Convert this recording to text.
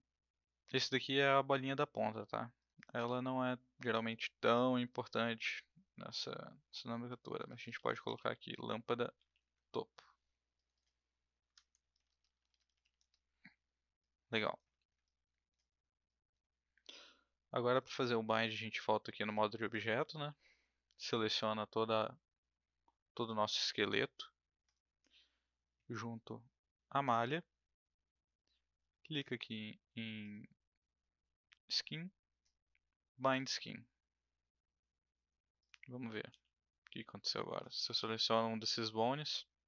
Esse daqui é a bolinha da ponta, tá? Ela não é geralmente tão importante nessa nomenclatura, mas a gente pode colocar aqui lâmpada topo. Legal. Agora, para fazer o bind, a gente volta aqui no modo de objeto, né? Seleciona todo o nosso esqueleto junto à malha. Clica aqui em Skin, Bind Skin. Vamos ver o que aconteceu agora. Se eu seleciono um desses bones,